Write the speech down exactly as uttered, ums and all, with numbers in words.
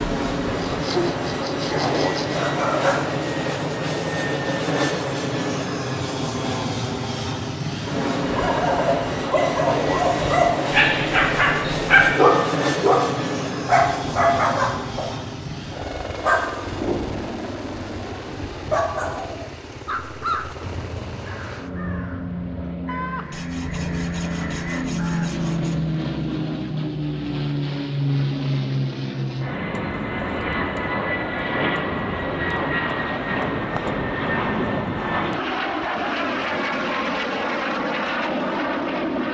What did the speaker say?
(no speech)